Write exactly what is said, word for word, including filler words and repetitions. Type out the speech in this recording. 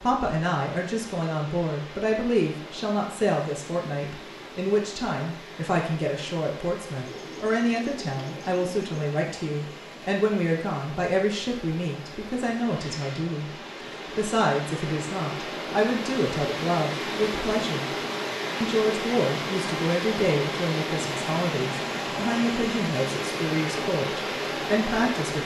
Papa and I are just going on board, but I believe shall not sail this fortnight, in which time, if I can get ashore at Portsmouth, or any other town, I will certainly write to you, and when we are gone, by every ship we meet, because I know it is my duty. Besides, if it is not, I would do it out of love, with pleasure. George Ward used to go every day during the Christmas holidays behind the pigeon house at Spurrier's Court, and practice with